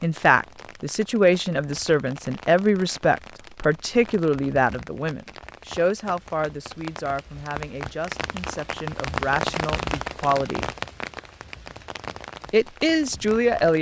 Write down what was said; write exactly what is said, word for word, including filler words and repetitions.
In fact, the situation of the servants in every respect, particularly that of the women, shows how far the Swedes are from having a just conception of rational equality. It is Julia Eliot